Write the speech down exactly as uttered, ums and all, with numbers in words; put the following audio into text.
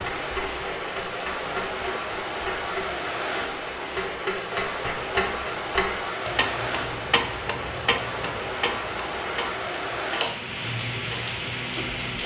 (no speech)